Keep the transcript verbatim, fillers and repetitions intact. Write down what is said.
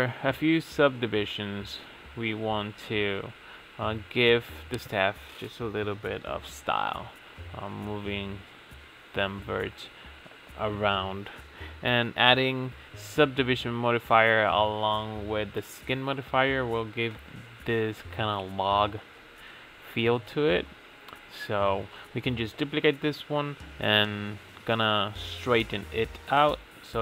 a few subdivisions we want to uh, give the staff just a little bit of style, um, moving them verts around and adding subdivision modifier along with the skin modifier will give this kind of log feel to it. So we can just duplicate this one and gonna straighten it out